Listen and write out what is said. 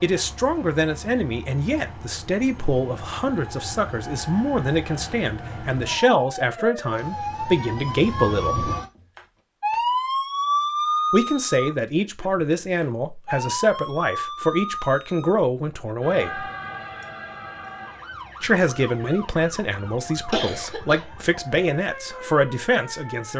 It is stronger than its enemy, and yet the steady pull of hundreds of suckers is more than it can stand, and the shells, after a time, begin to gape a little. We can say that each part of this animal has a separate life, for each part can grow when torn away. Nature has given many plants and animals these prickles, like fixed bayonets, for a defense against their